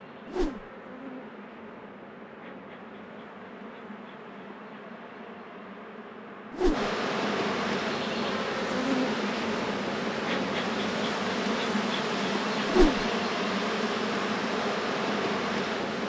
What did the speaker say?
(no speech)